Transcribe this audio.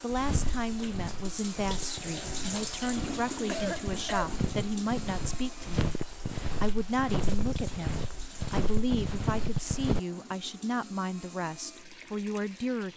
The last time we met was in Bath Street, and I turned directly into a shop that he might not speak to me. I would not even look at him. I believe if I could see you I should not mind the rest, for you are dearer